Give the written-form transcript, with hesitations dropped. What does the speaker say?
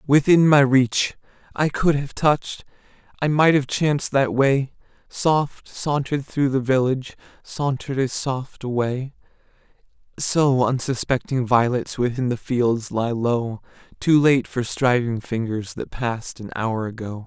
Within my reach, I could have touched. I might have chanced that way. Soft, sauntered through the village, sauntered as soft away. So unsuspecting violets within the fields lie low, too late for striving fingers that passed an hour ago.